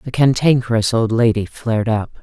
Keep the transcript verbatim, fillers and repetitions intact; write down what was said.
The cantankerous old lady flared up.